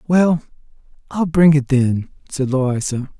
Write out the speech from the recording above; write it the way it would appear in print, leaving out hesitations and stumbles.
"Well, I'll bring it then," said Loaysa.